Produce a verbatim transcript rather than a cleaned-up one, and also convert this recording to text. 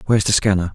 Where's the scanner?